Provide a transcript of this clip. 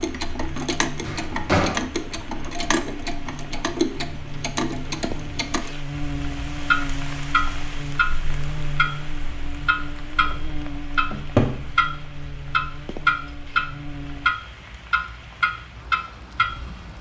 (no speech)